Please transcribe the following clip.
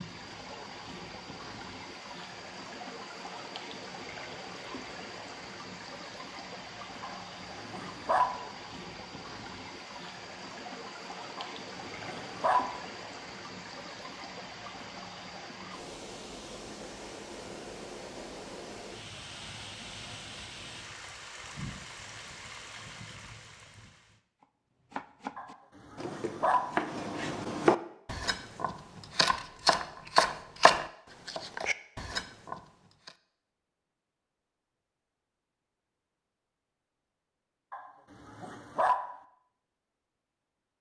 (no speech)